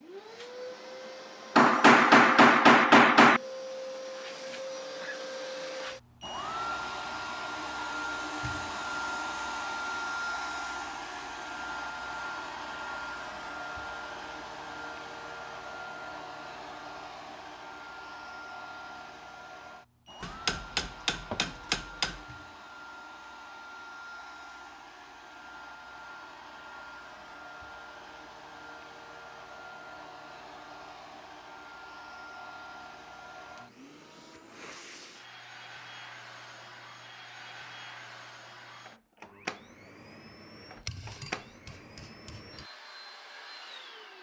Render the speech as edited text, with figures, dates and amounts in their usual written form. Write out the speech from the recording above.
(no speech)